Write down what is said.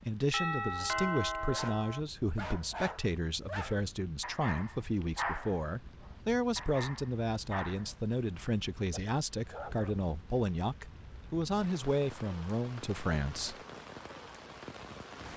In addition to the distinguished personages who had been spectators of the fair student's triumph a few weeks before, there was present in the vast audience the noted French ecclesiastic, Cardinal Polignac, who was on his way from Rome to France.